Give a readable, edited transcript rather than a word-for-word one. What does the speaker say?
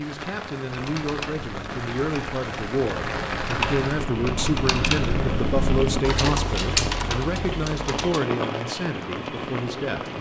He was captain in a New York regiment in the early part of the war, and became afterwards superintendent of the Buffalo State Hospital and a recognized authority on insanity before his death.